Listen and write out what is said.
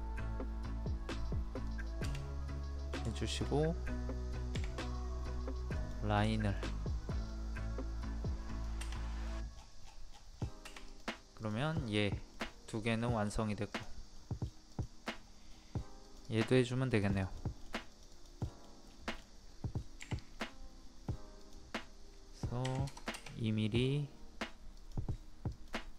해주시고 라인을 그러면 얘 두 개는 완성이 됐고 얘도 해주면 되겠네요. 그래서 2mm